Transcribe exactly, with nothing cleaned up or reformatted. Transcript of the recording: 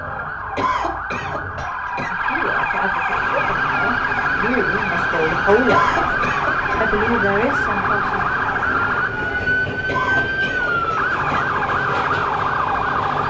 You are advocating now. You must go to Poland. I believe there is some possible